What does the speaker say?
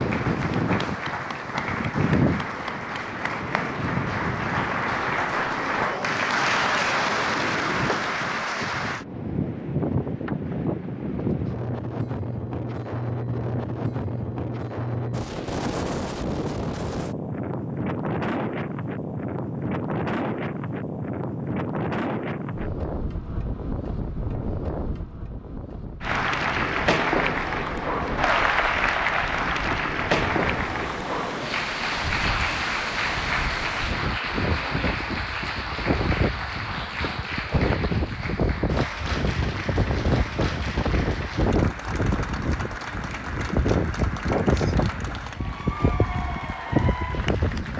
(no speech)